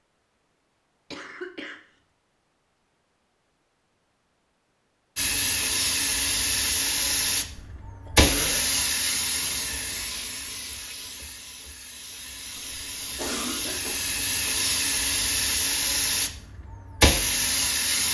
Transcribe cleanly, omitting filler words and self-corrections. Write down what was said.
(no speech)